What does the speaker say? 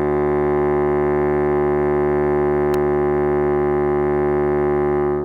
(no speech)